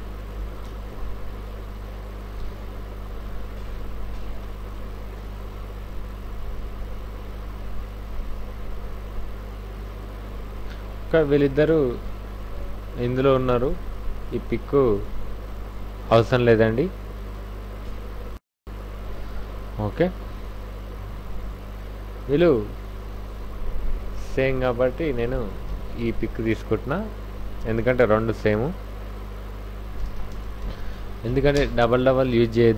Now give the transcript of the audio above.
వీళ్ళిద్దరూ ఇందులో ఉన్నారు. ఈ పిక్ అవసరం లేదండి. ఓకే, వీళ్ళు సేమ్ కాబట్టి నేను ఈ పిక్ తీసుకుంటున్నా, ఎందుకంటే రెండు సేమ్. ఎందుకంటే డబల్ యూజ్ చేయొద్దు.